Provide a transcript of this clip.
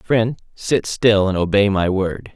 Friend, sit still and obey my word.